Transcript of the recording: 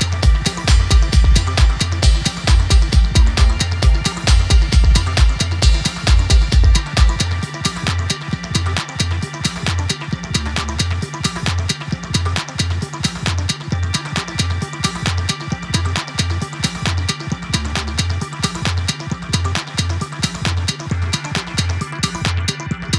(no speech)